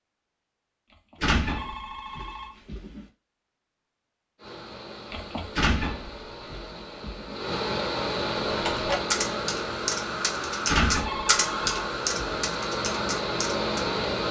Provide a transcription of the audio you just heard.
(no speech)